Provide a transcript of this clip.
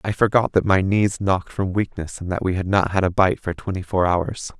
I forgot that my knees knocked from weakness and that we had not had a bite for 24 hours.